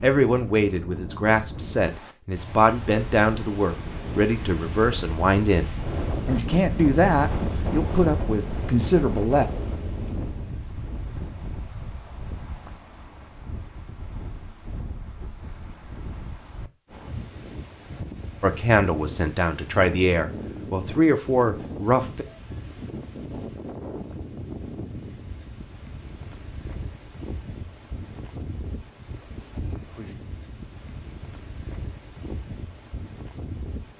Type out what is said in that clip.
Everyone waited with his grasp set and his body bent down to the work, ready to reverse and wind in. And if you can't do that, you'll put up with considerable lead. A candle was sent down to try the air, while 3 or 4 rough